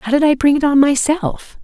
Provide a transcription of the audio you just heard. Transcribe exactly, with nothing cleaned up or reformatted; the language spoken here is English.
How did I bring it on myself?